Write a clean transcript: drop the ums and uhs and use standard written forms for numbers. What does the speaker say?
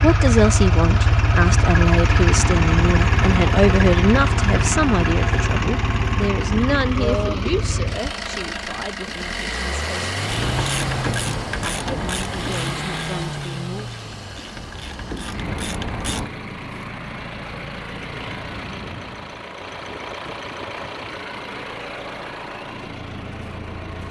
"What does Elsie want?" asked Adelaide, who was standing near, and had overheard enough to have some idea of the trouble. "There is none here for you, sir," she replied, looking up into his face. But one of the girls had gone to be naughty.